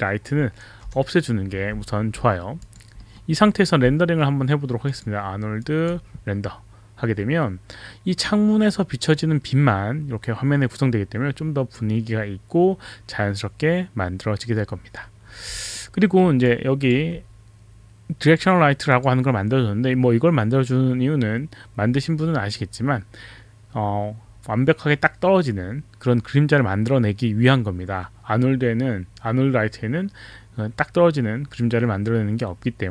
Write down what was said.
라이트는 없애주는 게 우선 좋아요. 이 상태에서 렌더링을 한번 해보도록 하겠습니다. 아놀드 렌더 하게 되면 이 창문에서 비춰지는 빛만 이렇게 화면에 구성되기 때문에 좀 더 분위기가 있고 자연스럽게 만들어지게 될 겁니다. 그리고 이제 여기 디렉셔널 라이트라고 하는 걸 만들어줬는데 뭐 이걸 만들어주는 이유는 만드신 분은 아시겠지만 완벽하게 딱 떨어지는 그런 그림자를 만들어내기 위한 겁니다. 아놀드 라이트에는 딱 떨어지는 그림자를 만들어내는 게 없기 때문에